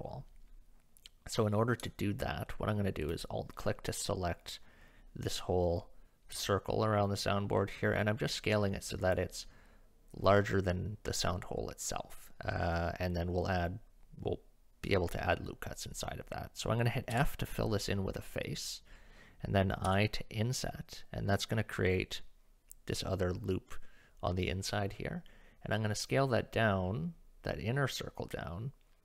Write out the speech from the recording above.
wall. So in order to do that, what I'm going to do is alt-click to select this whole circle around the soundboard here, and I'm just scaling it so that it's larger than the sound hole itself. And then we'll be able to add loop cuts inside of that. So I'm going to hit F to fill this in with a face, and then I to inset, and that's going to create this other loop on the inside here. And I'm going to scale that down, that inner circle down,